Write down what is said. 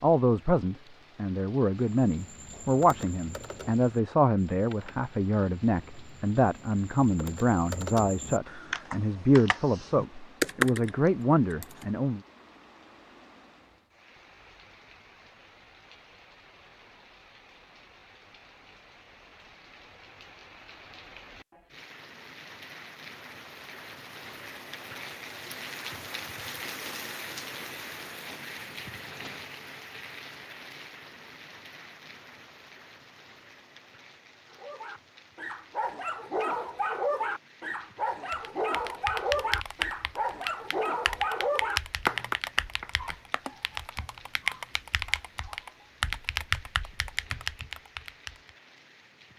All those present, and there were a good many, were watching him, and as they saw him there with half a yard of neck, and that uncommonly brown, his eyes shut, and his beard full of soap, it was a great wonder, and only